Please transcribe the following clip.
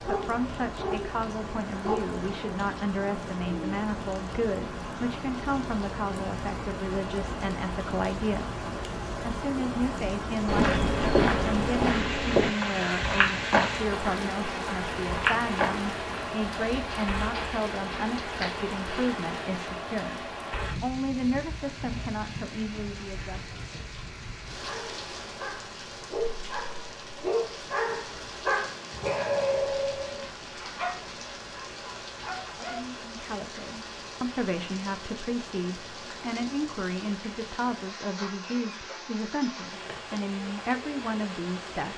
But from such a causal point of view, we should not underestimate the manifold good which can come from the causal effect of religious and ethical ideas. As soon as new faith enlightens from given even where a sincere prognosis must be a sad one, a great and not seldom unexpected improvement is secured. Only the nervous system cannot so easily be adjusted. Observation have to precede, and an inquiry into the causes of the disease is essential, and in every one of these steps